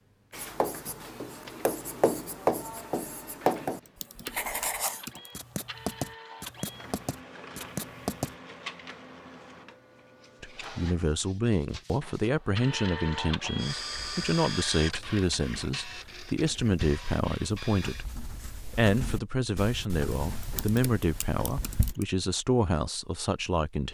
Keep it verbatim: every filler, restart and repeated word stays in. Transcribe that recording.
Universal being, or for the apprehension of intentions which are not perceived through the senses, the estimative power is appointed, and for the preservation thereof, the memorative power, which is a storehouse of such like intentions.